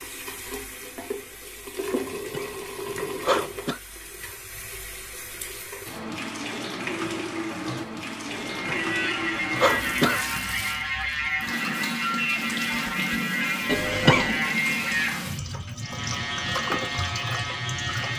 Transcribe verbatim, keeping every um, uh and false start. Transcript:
(no speech)